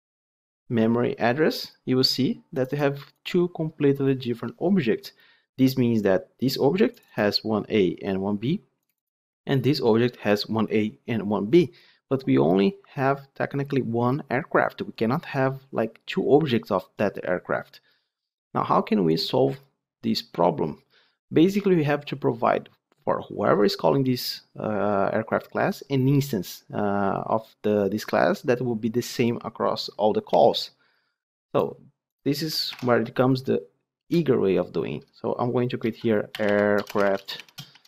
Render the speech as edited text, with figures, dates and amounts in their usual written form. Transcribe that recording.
memory address, you will see that we have two completely different objects. This means that this object has 1A and 1B, and this object has 1A and 1B. But we only have technically one aircraft. We cannot have like two objects of that aircraft. Now, how can we solve this problem? Basically, we have to provide for whoever is calling this aircraft class an instance of this class that will be the same across all the calls. So this is where it comes the eager way of doing. So I'm going to create here aircraft